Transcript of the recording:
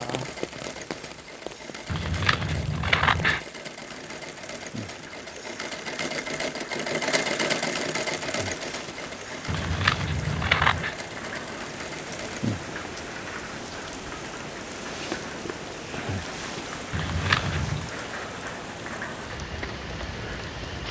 (no speech)